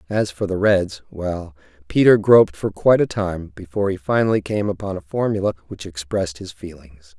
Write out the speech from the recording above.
As for the Reds, well, Peter groped for quite a time before he finally came upon a formula which expressed his feelings.